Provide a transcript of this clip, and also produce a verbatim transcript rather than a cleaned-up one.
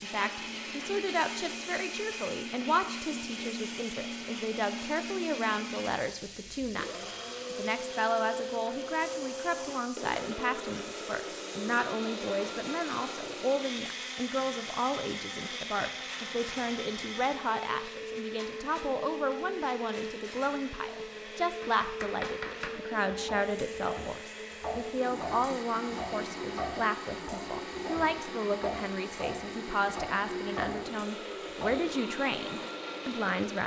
In fact, he sorted out chips very cheerfully and watched his teachers with interest as they dug carefully around the letters with the two knives. With the next fellow as a goal, he gradually crept alongside and passed him with his work. And not only boys, but men also, old and young, and girls of all ages into the bark, as they turned into red-hot ashes and began to topple over one by one into the glowing pile. Just laughed delightedly. The crowd shouted itself hoarse. The field all along the course was black with people. He liked the look of Henry's face as he paused to ask in an undertone, "Where did you train?" The blinds